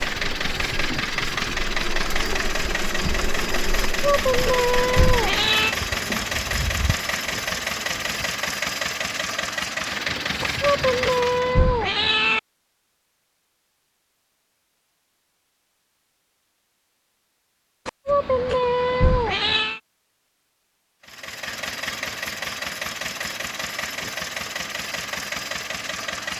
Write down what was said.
(no speech)